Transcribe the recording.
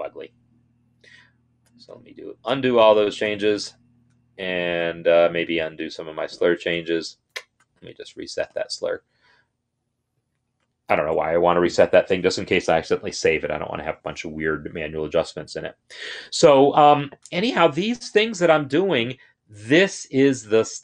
ugly. So let me undo all those changes, and maybe undo some of my slur changes. Let me just reset that slur. I don't know why I want to reset that thing, just in case I accidentally save it. I don't want to have a bunch of weird manual adjustments in it. So anyhow, these things that I'm doing, this is the